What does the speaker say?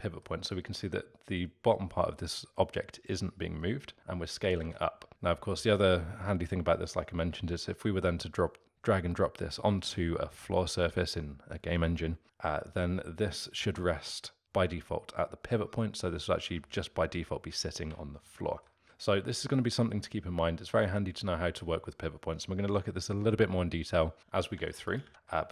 pivot point. So we can see that the bottom part of this object isn't being moved, and we're scaling up. Now, of course, the other handy thing about this, like I mentioned, is if we were then to drag and drop this onto a floor surface in a game engine, then this should rest by default at the pivot point. So this will actually just by default be sitting on the floor. So this is going to be something to keep in mind. It's very handy to know how to work with pivot points. And we're going to look at this a little bit more in detail as we go through. But